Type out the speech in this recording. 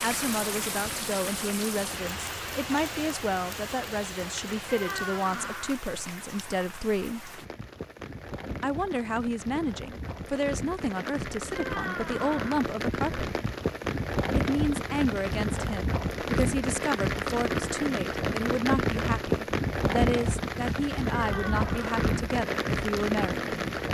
As her mother was about to go into a new residence, it might be as well that that residence should be fitted to the wants of 2 persons instead of 3. I wonder how he is managing, for there is nothing on earth to sit upon but the old lump of a carpet. It means anger against him, because he discovered before it was too late that he would not be happy. That is, that he and I would not be happy together if we were married.